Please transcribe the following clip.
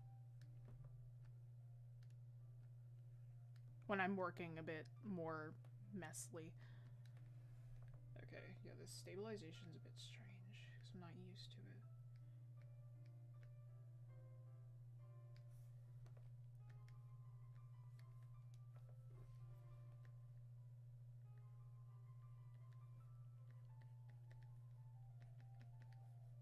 When I'm working a bit more messily. Okay, yeah, this stabilization's a bit strange, because I'm not used to it.